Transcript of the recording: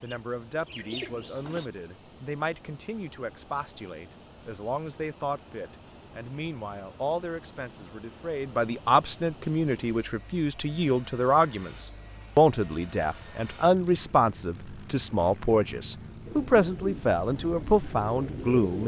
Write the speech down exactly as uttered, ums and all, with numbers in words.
The number of deputies was unlimited. They might continue to expostulate as long as they thought fit, and meanwhile all their expenses were defrayed by the obstinate community which refused to yield to their arguments, wontedly deaf and unresponsive to Small Porges, who presently fell into a profound gloom